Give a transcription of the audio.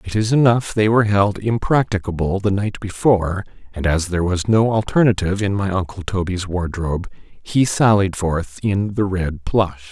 It is enough they were held impracticable the night before, and as there was no alternative in my Uncle Toby's wardrobe, he sallied forth in the red plush.